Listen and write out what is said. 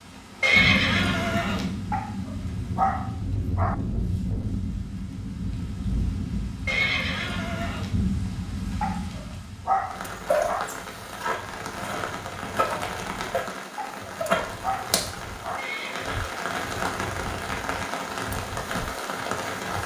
(no speech)